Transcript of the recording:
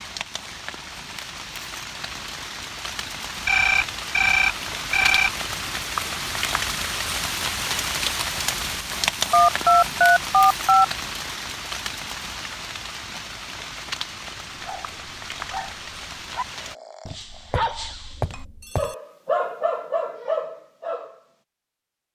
(no speech)